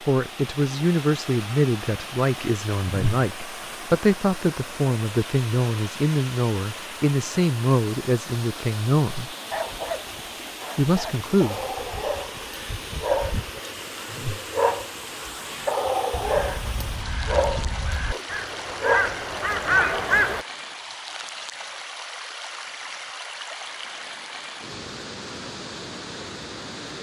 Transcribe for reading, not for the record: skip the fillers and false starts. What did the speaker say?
for it was universally admitted that like is known by like. But they thought that the form of the thing known is in the knower in the same mode as in the thing known. We must conclude.